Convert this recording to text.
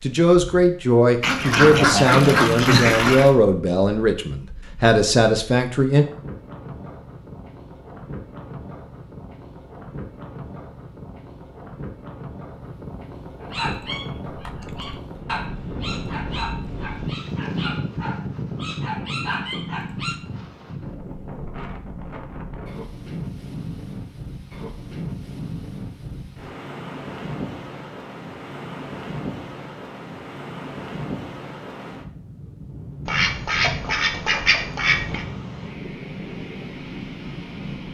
To Joe's great joy, he heard the sound of the Underground Railroad bell in Richmond, had a satisfactory